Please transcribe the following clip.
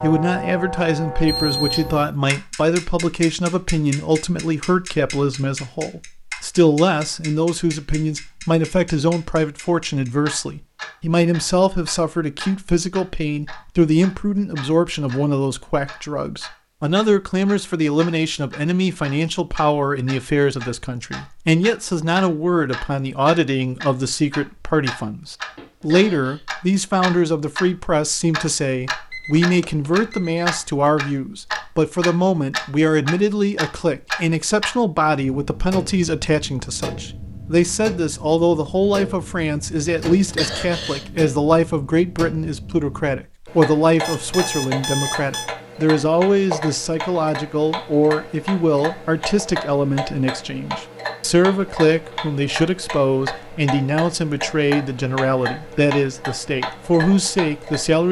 He would not advertise in papers which he thought might, by their publication of opinion, ultimately hurt capitalism as a whole. Still less in those whose opinions might affect his own private fortune adversely. He might himself have suffered acute physical pain through the imprudent absorption of one of those quack drugs. Another clamors for the elimination of enemy financial power in the affairs of this country, and yet says not a word upon the auditing of the secret party funds. Later, these founders of the free press seem to say, "We may convert the mass to our views, but for the moment we are admittedly a clique, an exceptional body with the penalties attaching to such." They said this although the whole life of France is at least as Catholic as the life of Great Britain is plutocratic, or the life of Switzerland democratic. There is always this psychological, or, if you will, artistic element in exchange. Serve a clique whom they should expose and denounce and betray the generality, that is, the state, for whose sake the salary